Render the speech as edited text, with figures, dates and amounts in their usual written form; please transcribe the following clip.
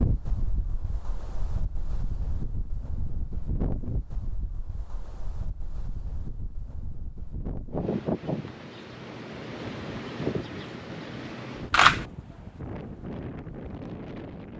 (no speech)